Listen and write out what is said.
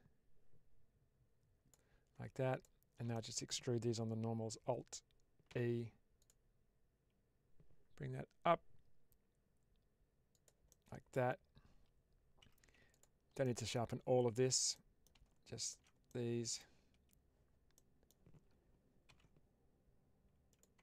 like that. And now just extrude these on the normals, Alt-E. Bring that up, like that. Don't need to sharpen all of this, just these.